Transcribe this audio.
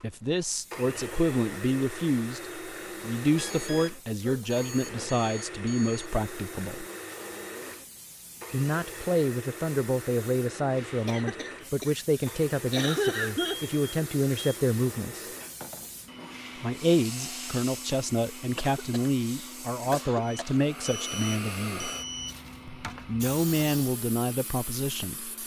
If this or its equivalent be refused, reduce the fort as your judgment decides to be most practicable. Do not play with the thunderbolt they have laid aside for a moment, but which they can take up again instantly if you attempt to intercept their movements. My aides, Colonel Chestnut and Captain Lee, are authorized to make such demand of you. No man will deny the proposition,